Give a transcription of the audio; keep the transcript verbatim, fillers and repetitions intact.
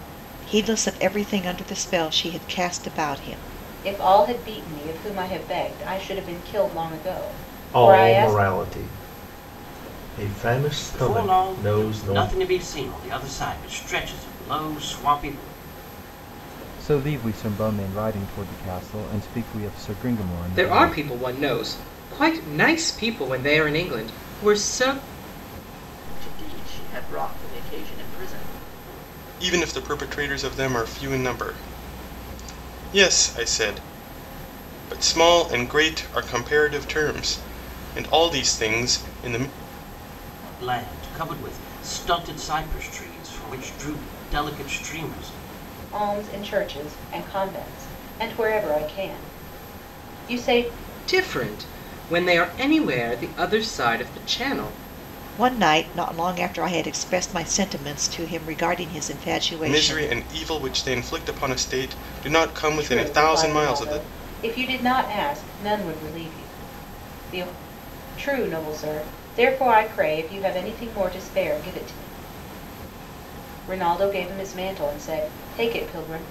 heedless of everything under the spell she had cast about him. If all had beaten me, of whom I have begged, I should have been killed long ago. All morality. A famished stomach long, knows no nothing to be seen on the other side but stretches of low, swampy road. So leave we Sir Beaumains riding toward the castle, and speak we of Sir Gringamore. There are people one knows, quite nice people when they are in England, who are so... Indeed, she had wrought for the occasion in prison. Even if the perpetrators of them are few in number. Yes, I said, but small and great are comparative terms, and all these things in the... land covered with stunted cypress trees from which droop delicate streamers. Alms in churches and convents, and wherever I can. You say different when they are anywhere the other side of the channel. One night, not long after I had expressed my sentiments to him regarding his infatuation... Misery and evil which they inflict upon a state do not come within True, a thousand miles of it. If you did not ask, none would relieve you. The... True, noble sir. Therefore I pray, if you have anything more to spare, give it to me. Rinaldo gave him his mantle and said, "Take it, pilgrim,